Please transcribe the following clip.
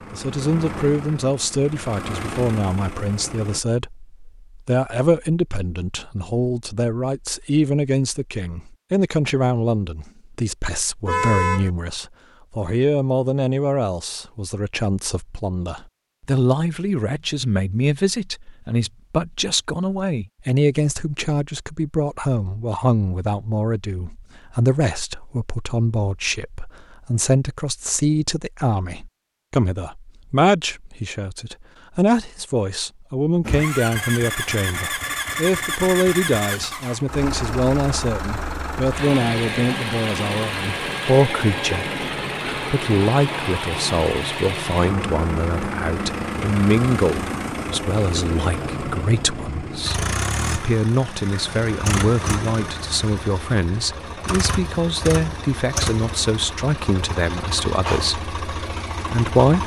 The citizens have proved themselves sturdy fighters before now, my prince, the other said. They are ever independent and hold to their rights even against the king. In the country round London, these pests were very numerous, for here, more than anywhere else, was there a chance of plunder. The lively wretch has made me a visit, and is but just gone away. Any against whom charges could be brought home were hung without more ado, and the rest were put on board ship, and sent across the sea to the army. Come hither, Madge, he shouted, and at his voice a woman came down from the upper chamber. If the poor lady dies, as methinks is well nigh certain, Bertha and I will bring up the boy as our own. Poor creature, but like little souls will find one another out, and mingle, as well as like great ones. Appear not in this very unworthy light to some of your friends, is because their defects are not so striking to them as to others. And why?